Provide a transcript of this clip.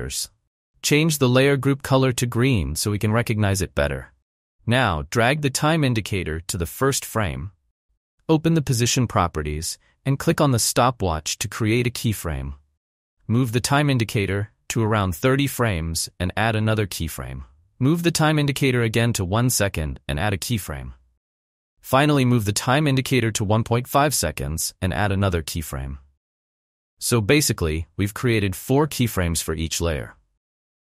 Change the layer group color to green so we can recognize it better. Now, drag the time indicator to the first frame. Open the position properties and click on the stopwatch to create a keyframe. Move the time indicator to around 30 frames and add another keyframe. Move the time indicator again to 1 second and add a keyframe. Finally, move the time indicator to 1.5 seconds and add another keyframe. So basically, we've created 4 keyframes for each layer.